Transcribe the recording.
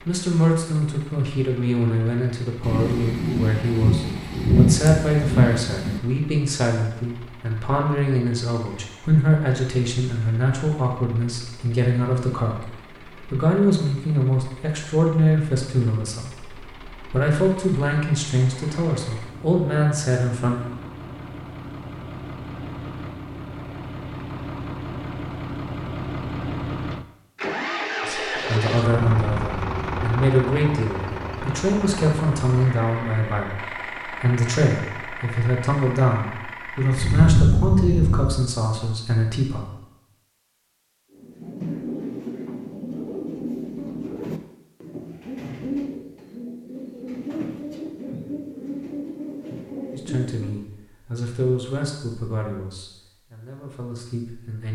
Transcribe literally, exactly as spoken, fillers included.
Mister Murdstone took no heed of me when I went into the parlour where he was, but sat by the fireside, weeping silently and pondering in his elbow chair, in her agitation and her natural awkwardness in getting out of the car. Pagani was making a most extraordinary festoon of herself, but I felt too blank and strange to tell her so. Old man sat in front and the other and the other, and made a great deal of it. The train was kept from tumbling down by a Bible, and the tray, if it had tumbled down, would have smashed a quantity of cups and saucers and a teapot. He turned to me, as if there was rest where Pagani was, and never fell asleep in any